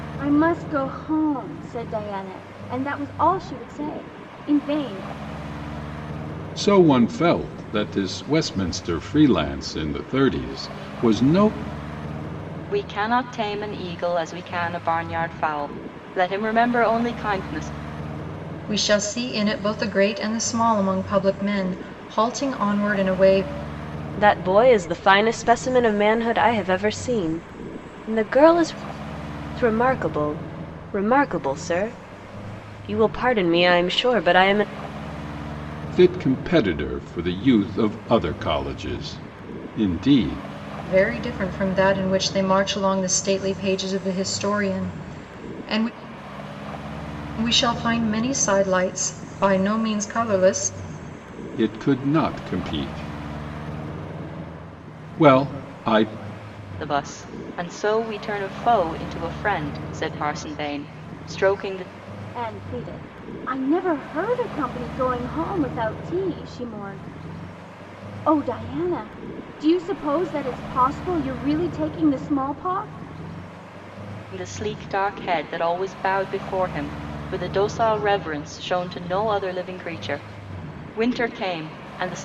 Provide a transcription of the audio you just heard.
"I must go home," said Diana, and that was all she would say, in vain. So one felt that this Westminster freelance in the 30s was no... We cannot tame an eagle as we can a barnyard fowl. Let him remember only kindness. We shall see in it both the great and the small among public men, halting onward in a way... That boy is the finest specimen of manhood I have ever seen. And the girl is remarkable. Remarkable, sir. You will pardon me, I am sure, but I am a fit competitor for the youth of other colleges. Indeed. Very different from that in which they march along the stately pages of the historian. And we shall find many sidelights, by no means colorless. It could not compete. Well, the bus. And so we turn a foe into a friend, said Parson Bain, stroking the... Anne pleaded. I never heard of company going home without tea, she mourned. Oh, Diana, do you suppose that it's possible you're really taking the smallpox? The sleek dark head that always bowed before him, with a docile reverence shown to no other living creature. Winter came, and the